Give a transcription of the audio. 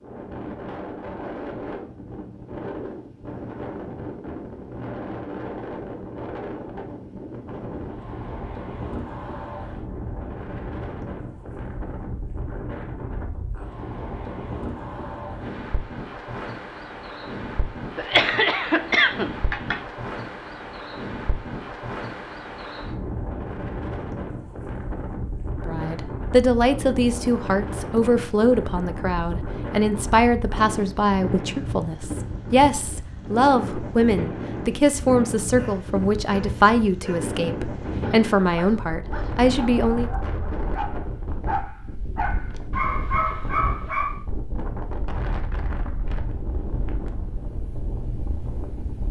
The delights of these two hearts overflowed upon the crowd and inspired the passers-by with cheerfulness. Yes, love, women, the kiss forms the circle from which I defy you to escape. And for my own part, I should be only...